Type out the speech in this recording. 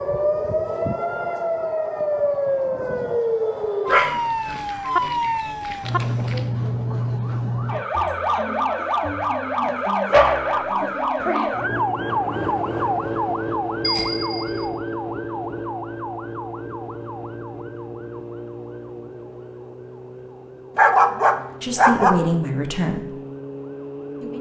Anxiously awaiting my return.